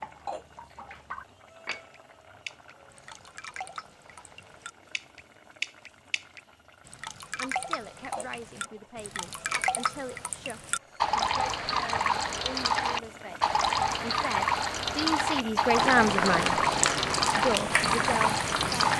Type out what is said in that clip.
And still it kept rising through the pavement until it shook in the sailor's face and said, "Do you see these great arms of mine?" The door to the girl.